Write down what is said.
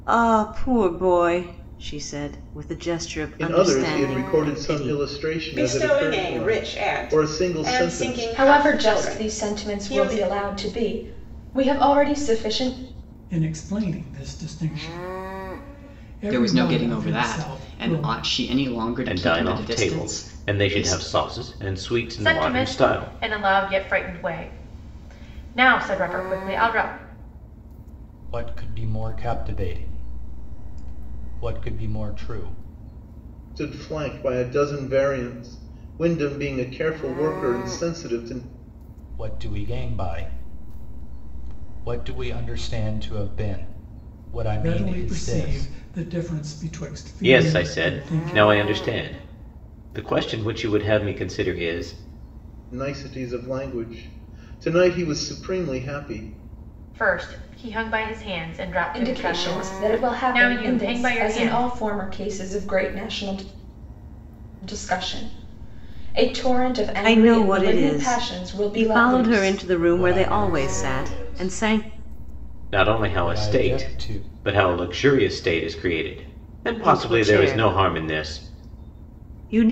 "Ah, poor boy," she said, with a gesture of understanding. In others, he had recorded some illustration as it occurred to him, rich aunt, or a single sentence. However just these sentiments will be allowed to be, we have already sufficient in explaining this distinction. There was no getting over that, and ought she any longer to keep him at a distance? And they should have sauces and sweets in the modern style. In a loud yet frightened way. "Now," said Rupert quickly, "I'll drop." What could be more captivating? What could be more true? Stood flanked by a dozen variants, Wyndham being a careful worker and sensitive to... What do we gain by? What do we understand to have been? What I mean is this. The difference betwixt yes, I said. Now I understand. The question which you would have me consider is... niceties of language. Tonight he was supremely happy. First, he hung by his hands and dropped indications that it will happen in this, as in all former cases of great national discussion. A torrent of angry and malignant passions will be let loose. He followed her into the room where they always sat, and sank. Not only how a state, but how a luxurious state is created. And possibly there is no harm in this.